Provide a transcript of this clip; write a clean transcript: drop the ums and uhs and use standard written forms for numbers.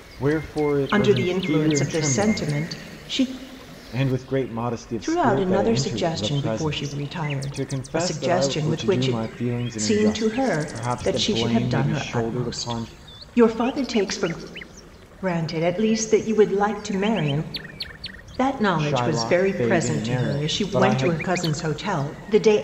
Wherefore it under the influence of this sentiment, she... And with great modesty of threw out another suggestion before she retired, a suggestion with which it seemed to her that she should have done her utmost. Your father takes for granted, at least, that you would like to marry him. That knowledge was very present to her as she went to her cousin's hotel the day